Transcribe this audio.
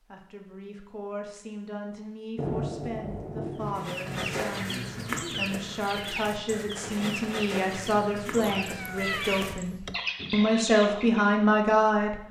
After brief course seemed unto me forspent, the father and sons, and with sharp tushes it seemed to me I saw their flanks ripped open, myself behind my guide,